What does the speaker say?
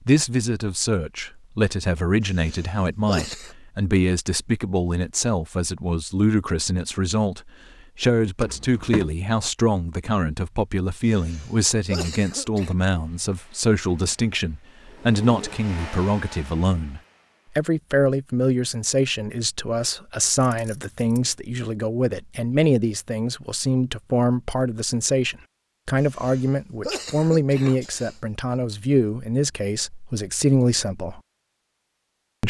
This visit of search, let it have originated how it might, and be as despicable in itself as it was ludicrous in its result, showed but too clearly how strong the current of popular feeling was setting against all the mounds of social distinction, and not kingly prerogative alone. Every fairly familiar sensation is to us a sign of the things that usually go with it, and many of these things will seem to form part of the sensation. The kind of argument which formerly made me accept Brentano's view in this case was exceedingly simple.